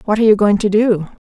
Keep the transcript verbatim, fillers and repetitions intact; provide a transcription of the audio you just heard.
What are you going to do?